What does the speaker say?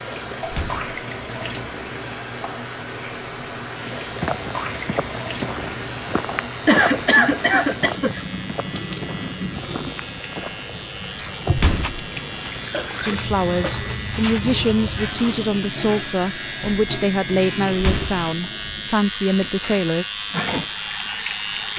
Flowers. The musicians were seated on the sofa on which they had laid Marius down. Fancy amid the sailors.